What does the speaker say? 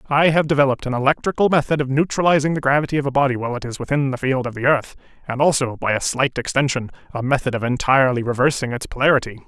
I have developed an electrical method of neutralizing the gravity of a body while it is within the field of the Earth, and also, by a slight extension, a method of entirely reversing its polarity.